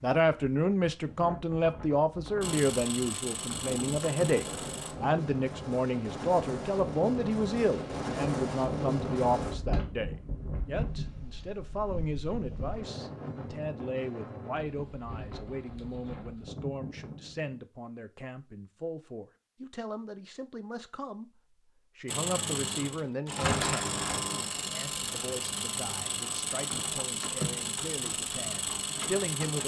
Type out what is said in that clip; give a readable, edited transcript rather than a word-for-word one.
That afternoon, Mr. Compton left the office earlier than usual, complaining of a headache, and the next morning his daughter telephoned that he was ill and would not come to the office that day. Yet, instead of following his own advice, Ted lay with wide open eyes, awaiting the moment when the storm should descend upon their camp in full force. "You tell him that he simply must come." She hung up the receiver and then called him. Answered the voice of the guide, with strident tones carrying clearly to Tad, filling him with